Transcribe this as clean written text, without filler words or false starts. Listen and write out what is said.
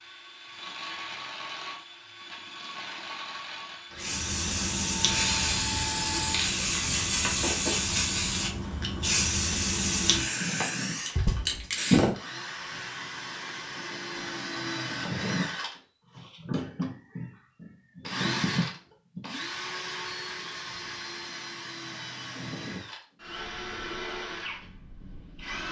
(no speech)